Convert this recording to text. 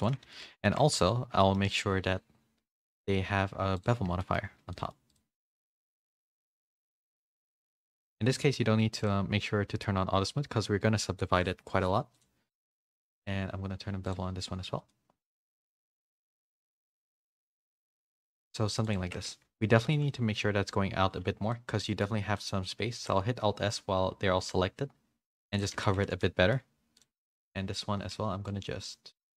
one. And also, I'll make sure that they have a bevel modifier on top. In this case, you don't need to make sure to turn on auto smooth because we're going to subdivide it quite a lot. And I'm going to turn a bevel on this one as well. So something like this. We definitely need to make sure that's going out a bit more because you definitely have some space. So I'll hit Alt-S while they're all selected and just cover it a bit better. And this one as well, I'm going to just